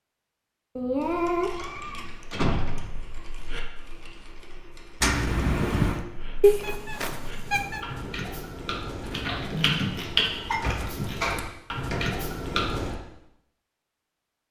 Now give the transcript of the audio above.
(no speech)